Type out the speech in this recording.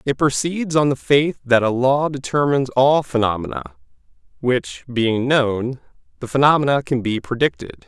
It proceeds on the faith that a law determines all phenomena, which, being known, the phenomena can be predicted.